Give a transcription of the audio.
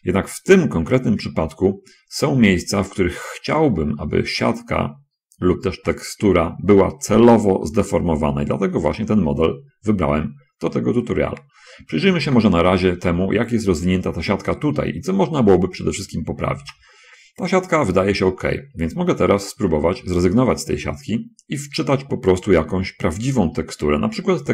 Jednak w tym konkretnym przypadku są miejsca, w których chciałbym, aby siatka lub też tekstura była celowo zdeformowana i dlatego właśnie ten model wybrałem do tego tutorialu. Przyjrzyjmy się może na razie temu, jak jest rozwinięta ta siatka tutaj i co można byłoby przede wszystkim poprawić. Ta siatka wydaje się ok, więc mogę teraz spróbować zrezygnować z tej siatki i wczytać po prostu jakąś prawdziwą teksturę, na przykład